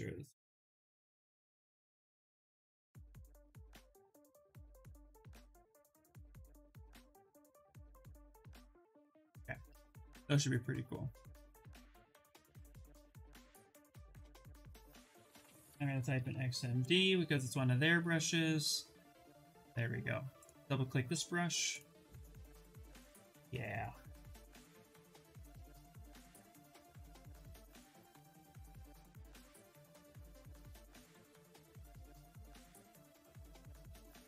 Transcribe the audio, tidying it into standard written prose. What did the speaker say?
decisions. Okay, that should be pretty cool. I'm going to type in XMD because it's one of their brushes. There we go. Double click this brush. Yeah.